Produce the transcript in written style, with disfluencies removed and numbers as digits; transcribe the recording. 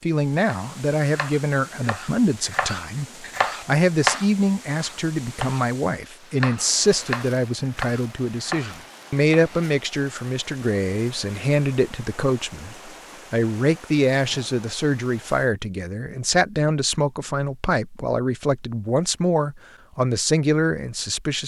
feeling now that I have given her an abundance of time, I have this evening asked her to become my wife and insisted that I was entitled to a decision. I made up a mixture for Mr. Graves and handed it to the coachman. I raked the ashes of the surgery fire together and sat down to smoke a final pipe while I reflected once more on the singular and suspicious